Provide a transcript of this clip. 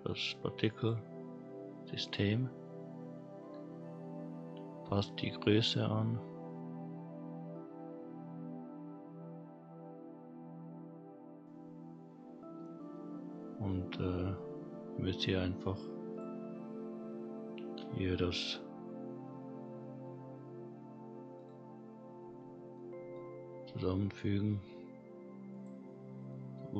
das Partikelsystem. Passt die Größe an. Und müsst ihr einfach hier das zusammenfügen.